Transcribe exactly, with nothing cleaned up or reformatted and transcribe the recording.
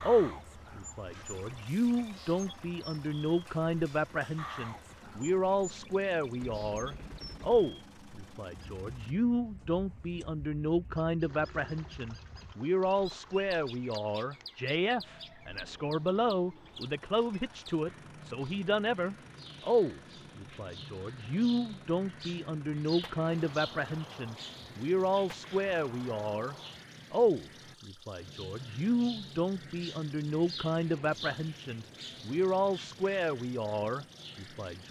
Oh, replied George, you don't be under no kind of apprehension. We're all square, we are. Oh, replied George, you don't be under no kind of apprehension. We're all square, we are. J F, and a score below, with a clove hitched to it, so he done ever. Oh, replied George, you don't be under no kind of apprehension. We're all square, we are. Oh, replied George, you don't be under no kind of apprehension. We're all square, we are, replied George.